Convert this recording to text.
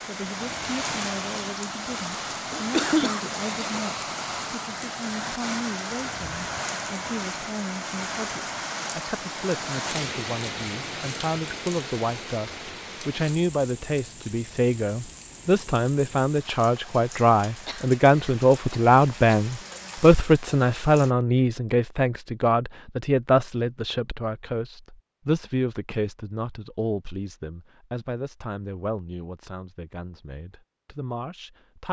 whether he did commit the murder or whether he didn't, the next day that I did not, he could suddenly find me waiting as he returned from the project. I tapped a slit in the tank of one of these, and found it full of the white dust, which I knew by the taste to be sago. This time they found their charge quite dry, and the guns went off with a loud bang. Both Fritz and I fell on our knees and gave thanks to God that he had thus led the ship to our coast. This view of the case did not at all please them, as by this time they well knew what sounds their guns made. To the marsh